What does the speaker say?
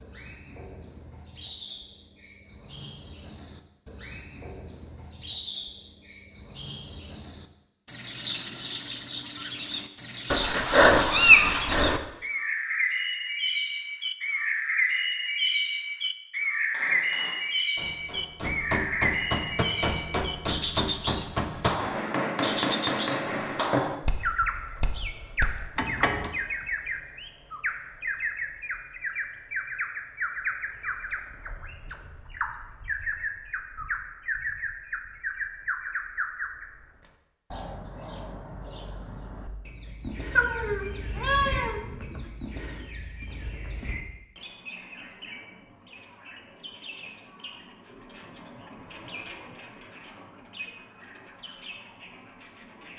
(no speech)